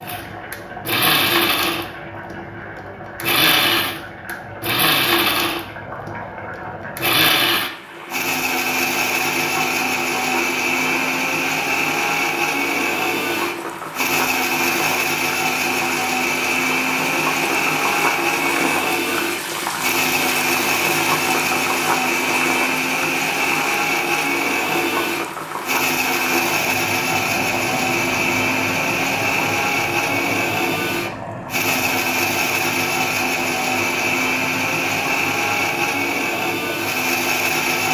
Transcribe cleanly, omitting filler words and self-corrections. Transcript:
(no speech)